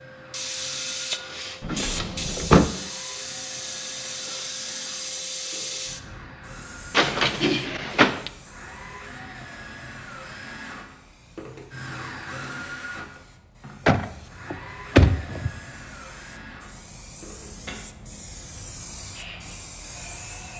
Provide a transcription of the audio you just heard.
(no speech)